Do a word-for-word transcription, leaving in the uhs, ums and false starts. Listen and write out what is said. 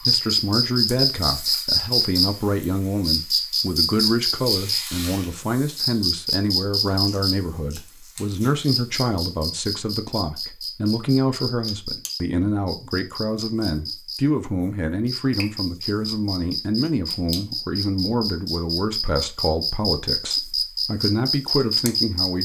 Mistress Marjorie Badcock, a healthy and upright young woman, with a good rich color and one of the finest hen roosts anywhere around our neighborhood, was nursing her child about six of the clock, and looking out for her husband, the in and out great crowds of men, few of whom had any freedom from the cares of money, and many of whom were even morbid with a worse pest called politics. I could not be quit of thinking how we